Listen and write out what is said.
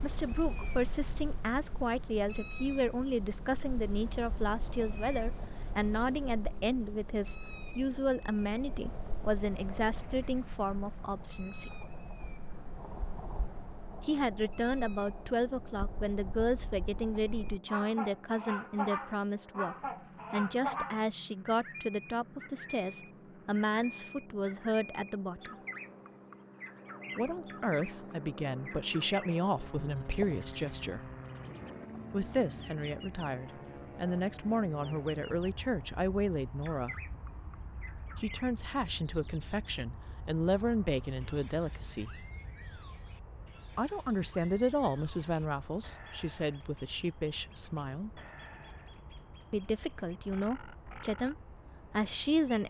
Mr. Brooke, persisting as quietly as if he were only discussing the nature of last year's weather, and nodding at the end with his usual amenity, was an exasperating form of obstinacy. He had returned about 12 o'clock when the girls were getting ready to join their cousin in their promised walk, and just as she got to the top of the stairs, a man's foot was heard at the bottom. "What on earth—" I began, but she shut me off with an imperious gesture. With this Henriette retired, and the next morning on her way to early church I waylaid Nora. She turns hash into a confection and liver and bacon into a delicacy. "I don't understand it at all, Mrs. Van Raffles," she said with a sheepish smile. "Be difficult, you know, Cheetham, as she is an